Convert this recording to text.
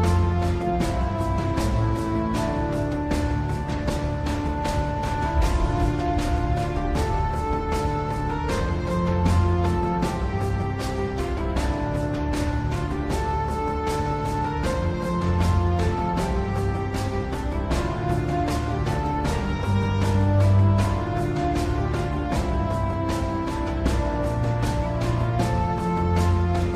(no speech)